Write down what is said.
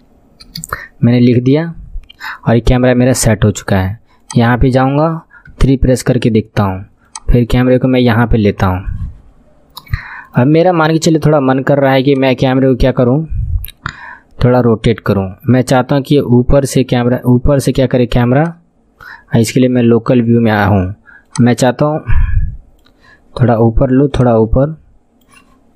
मैंने लिख दिया और ये कैमरा मेरा सेट हो चुका है। यहाँ पे जाऊँगा, 3 प्रेस करके देखता हूँ, फिर कैमरे को मैं यहाँ पे लेता हूँ। अब मेरा मान के चलिए थोड़ा मन कर रहा है कि मैं कैमरे को क्या करूँ, थोड़ा रोटेट करूँ। मैं चाहता हूँ कि ऊपर से क्या करे कैमरा। इसके लिए मैं लोकल व्यू में आया हूँ। मैं चाहता हूँ थोड़ा ऊपर लूँ, थोड़ा ऊपर,